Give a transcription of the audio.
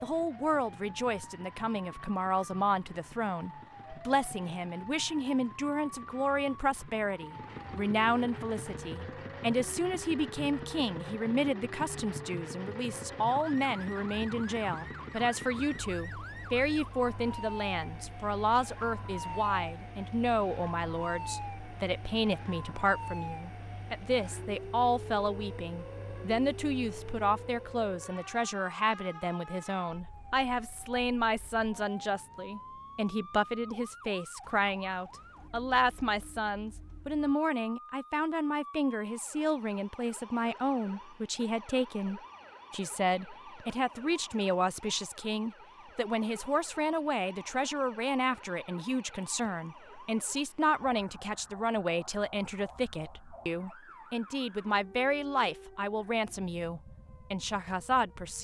The whole world rejoiced in the coming of Kamar al-Zaman to the throne, blessing him and wishing him endurance of glory and prosperity, renown and felicity. And as soon as he became king, he remitted the customs dues and released all men who remained in jail. But as for you two, fare ye forth into the lands, for Allah's earth is wide, and know, O my lords, that it paineth me to part from you. At this they all fell a-weeping. Then the two youths put off their clothes, and the treasurer habited them with his own. I have slain my sons unjustly. And he buffeted his face, crying out, Alas, my sons! But in the morning I found on my finger his seal ring in place of my own, which he had taken. She said, It hath reached me, O auspicious king, that when his horse ran away, the treasurer ran after it in huge concern, and ceased not running to catch the runaway till it entered a thicket. Indeed, with my very life I will ransom you. And Shahrazad pursued.